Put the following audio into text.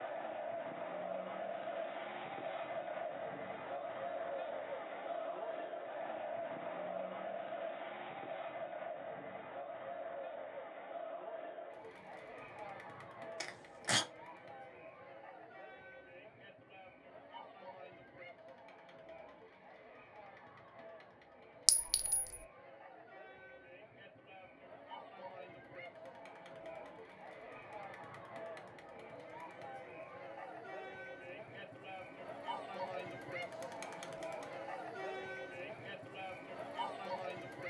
(no speech)